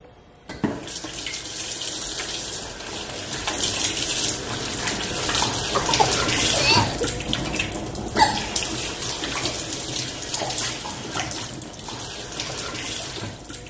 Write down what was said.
(no speech)